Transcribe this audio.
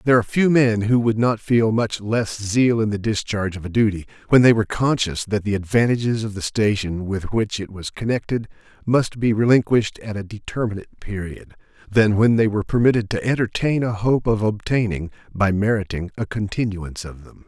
There are few men who would not feel much less zeal in the discharge of a duty when they were conscious that the advantages of the station with which it was connected must be relinquished at a determinate period, than when they were permitted to entertain a hope of obtaining, by meriting, a continuance of them.